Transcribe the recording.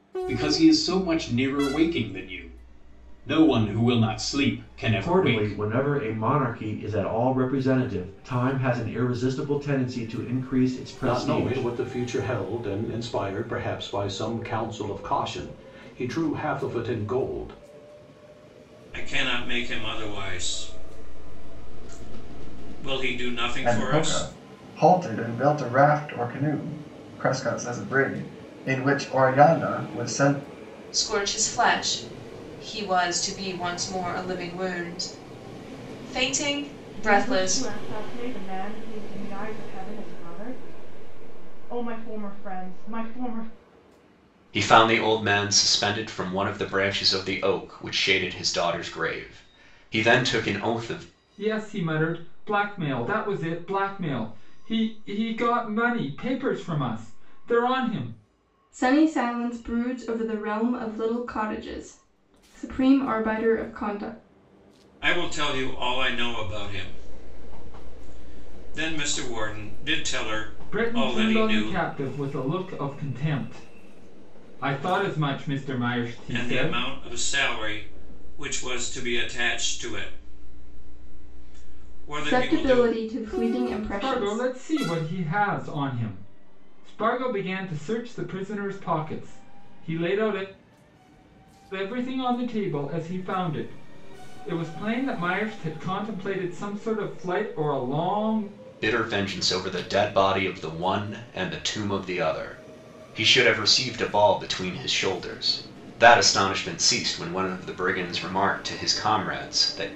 because he is so much nearer waking than you. No one who will not sleep can ever wake. Whenever a monarchy is at all representative, time has an irresistible tendency to increase its prestige. Not knowing what the future held, and inspired perhaps by some counsel of caution, he drew half of it in gold. I cannot make him otherwise. Will he do nothing for us? Halted and built a raft or canoe, Prescott says a brig, in which Oriana was sent. Scorch his flesh. He was to be once more a living wound. Fainting, breathless. To assassinate the man who is in the eyes of heaven as brother? Oh, my former friends, my former... He found the old man suspended from one of the branches of the oak which shaded his daughter's grave. He then took an oath of... Yes, he muttered. Blackmail, that was it, blackmail. He got money, papers from us. They're on him. Sunny silence broods over the realm of little cottages. Supreme arbiter of conduct. I will tell you all I know about him. Then Mr. Warden did tell her all that he knew. Britain turned on the captive with a look of contempt. I thought as much, Mr. Myers, he said. And the amount of salary which was to be attached to it. Susceptibility to fleeting impressions. Spargo, let's see what he has on him. Spargo began to search the prisoner's pockets. He laid out everything on the table as he found it. It was plain that Myers had contemplated some sort of flight or a long, bitter vengeance over the dead body of the one and the tomb of the other. He should have received a ball between his shoulders. That astonishment ceased when one of the brigands remarked to his comrades that